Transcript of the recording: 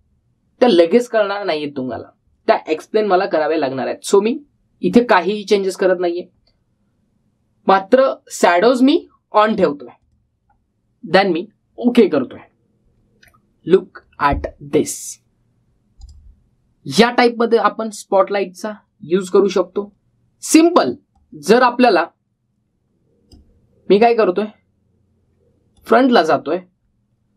त्या लगेच कळणार नाहीये तुम्हाला, त्या एक्सप्लेन मला कराव्या लागणार आहेत. सो मी इथे काहीही चेंजेस करत नाहीये, मात्र शॅडोज मी ऑन ठेवतोय, देन मी ओके करतोय. Look at this. या टाईपमध्ये आपण स्पॉटलाइटचा यूज करू शकतो. सिंपल. जर आपल्याला, मी काय करतोय, फ्रंटला जातोय,